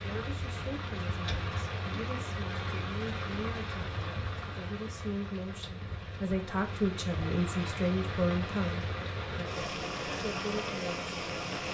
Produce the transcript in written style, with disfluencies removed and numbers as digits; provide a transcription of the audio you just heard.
Notice the shape of his eyes, vivid and sweet, giving inarticulate, with a little smooth motion, as they talked to each other in some strange foreign tongue. She had good ears.